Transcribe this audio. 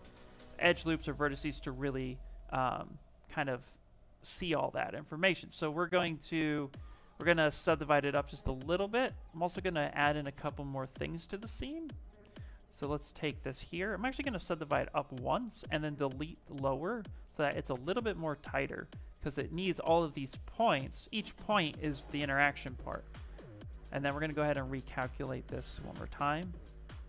edge loops or vertices to really kind of see all that information. So we're going to subdivide it up just a little bit. I'm also going to add in a couple more things to the scene. So let's take this here. I'm actually going to subdivide up once and then delete lower so that it's a little bit more tighter, because it needs all of these points. Each point is the interaction part. And then we're going to go ahead and recalculate this one more time.